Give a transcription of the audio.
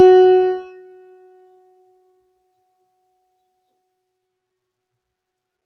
(no speech)